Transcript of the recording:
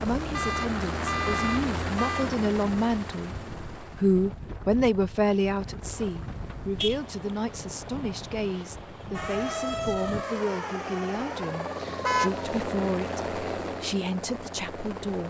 Among his attendants was a youth muffled in a long mantle, who, when they were fairly out at sea, revealed to the knight's astonished gaze the face and form of the wilful Guilliadun. Drooped before it, she entered the chapel door.